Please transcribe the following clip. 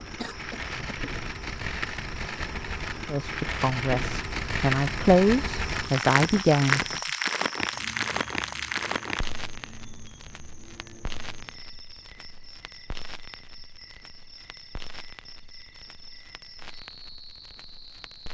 As the Congress, and I close as I began.